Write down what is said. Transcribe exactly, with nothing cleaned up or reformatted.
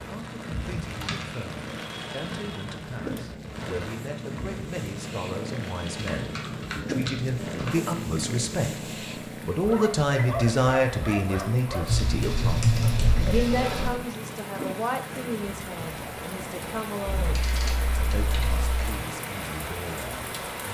After completing the film, Dante went to Paris, where he met a great many scholars and wise men who treated him with the utmost respect. But all the time he desired to be in his native city of Rome. And in that comes is to have a white thing in his hand, and is to come along.